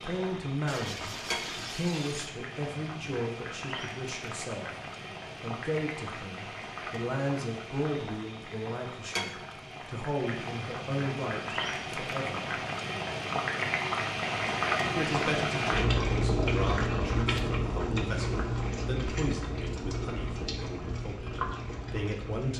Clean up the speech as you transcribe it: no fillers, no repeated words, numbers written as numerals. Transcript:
Clinging to Marion, the king wished her every joy that she could wish herself, and gave to her the lands of Broadweald in Lancashire, to hold in her own right forever. It is better to drink the draught of truth from a humble vessel than poison it with honey from a golden pulpit, being at one time